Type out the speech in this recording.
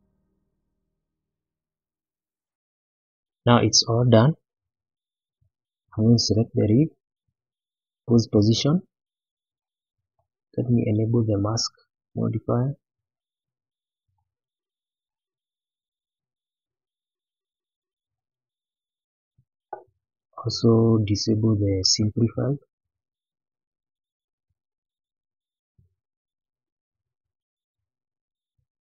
Now it's all done. I'm going to select the rig, pose position. Let me enable the mask modifier. Also disable the simplify.